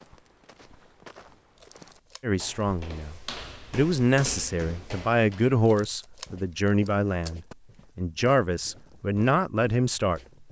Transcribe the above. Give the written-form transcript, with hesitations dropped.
very strongly now, but it was necessary to buy a good horse for the journey by land, and Jarvis would not let him start.